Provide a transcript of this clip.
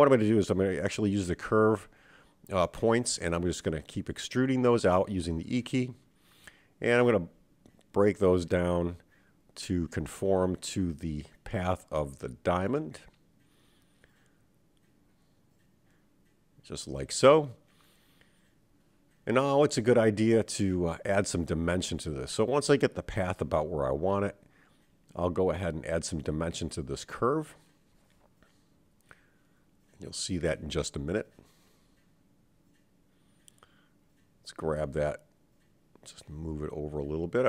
What I'm going to do is I'm going to actually use the curve points, and I'm just going to keep extruding those out using the E key. And I'm going to break those down to conform to the path of the diamond. Just like so. And now it's a good idea to add some dimension to this. So once I get the path about where I want it, I'll go ahead and add some dimension to this curve. You'll see that in just a minute. Let's grab that, just move it over a little bit.